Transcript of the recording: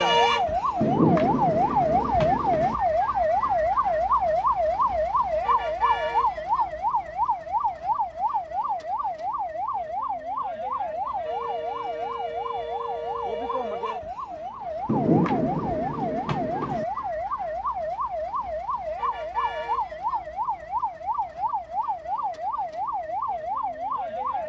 (no speech)